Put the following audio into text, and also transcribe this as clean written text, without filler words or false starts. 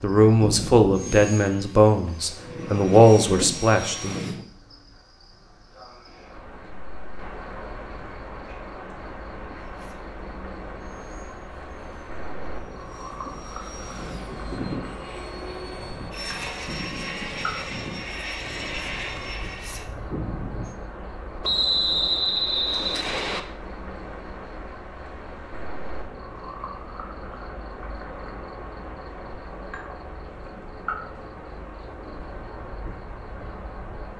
The room was full of dead men's bones, and the walls were splashed in them.